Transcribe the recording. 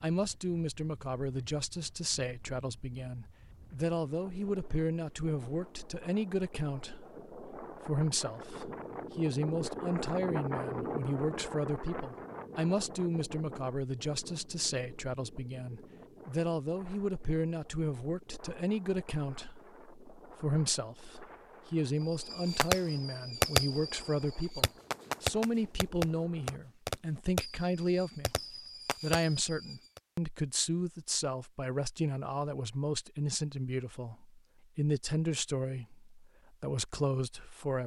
"I must do Mr. Micawber the justice to say," Traddles began, "that although he would appear not to have worked to any good account for himself, he is a most untiring man when he works for other people. I must do Mr. Micawber the justice to say," Traddles began, "that although he would appear not to have worked to any good account for himself, he is a most untiring man when he works for other people. So many people know me here, and think kindly of me, that I am certain and could soothe itself by resting on all that was most innocent and beautiful in the tender story that was closed forever."